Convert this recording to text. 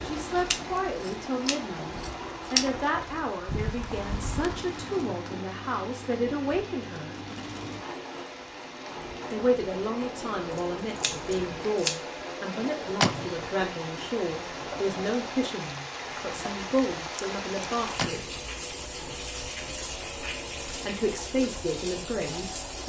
She slept quietly till midnight, and at that hour there began such a tumult in the house that it awakened her. They waited a long time while a net was being drawn, and when at last they were dragged on shore, there was no fisherman, but some gold thrown up in a basket, and to expatiate on the graves,